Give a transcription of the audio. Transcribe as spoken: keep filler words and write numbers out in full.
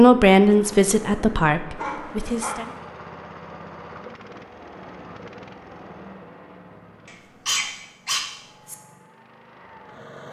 Brandon's visit at the park with his step.